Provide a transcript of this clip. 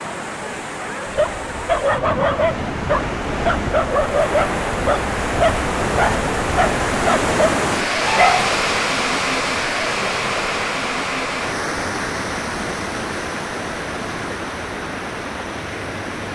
(no speech)